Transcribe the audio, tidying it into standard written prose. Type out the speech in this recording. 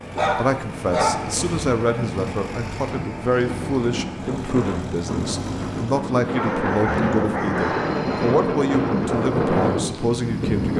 But I confess, as soon as I read his letter, I thought it a very foolish, imprudent business, and not likely to promote the good of either. For what were you to live at home, supposing you came together